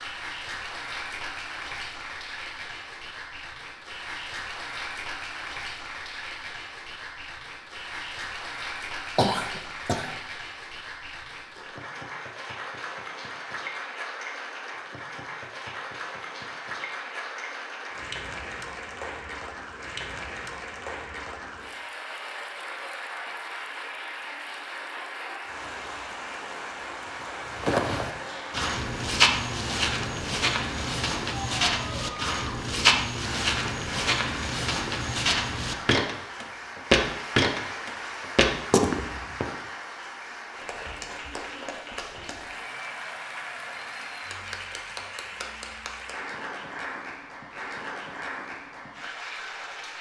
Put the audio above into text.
(no speech)